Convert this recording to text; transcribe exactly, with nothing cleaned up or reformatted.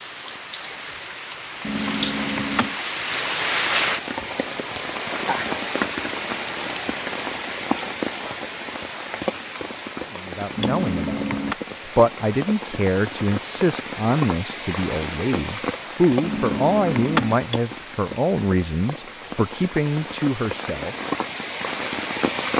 Without knowing about it. But I didn't care to insist on this to the old lady, who, for all I knew, might have her own reasons for keeping to herself